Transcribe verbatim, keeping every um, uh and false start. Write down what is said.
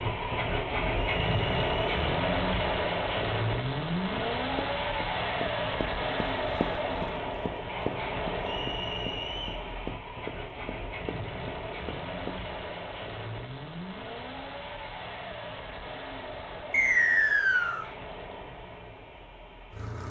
(no speech)